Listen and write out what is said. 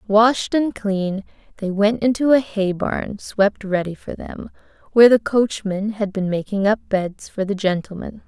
Washed and clean, they went into a hay barn swept ready for them, where the coachman had been making up beds for the gentlemen.